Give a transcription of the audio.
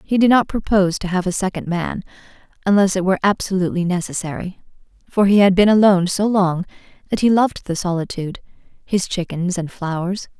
He did not propose to have a second man, unless it were absolutely necessary, for he had been alone so long that he loved the solitude, his chickens and flowers,